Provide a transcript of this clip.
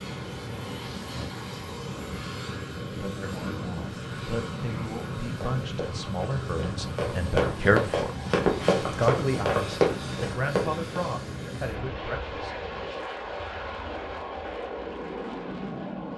But they will be bunched in smaller herds and better cared for. Goggly eyes, and Grandfather Frog had a good breakfast.